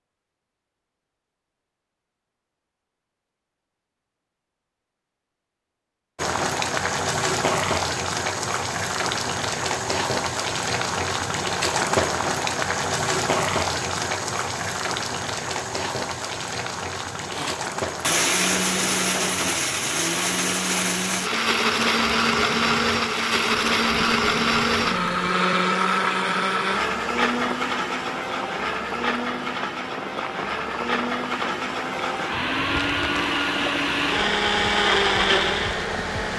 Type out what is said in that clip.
(no speech)